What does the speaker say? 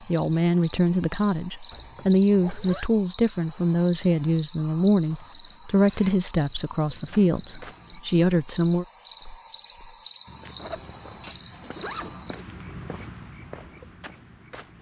The old man returned to the cottage, and the youth, with tools different from those he had used in the morning, directed his steps across the fields. She uttered some words.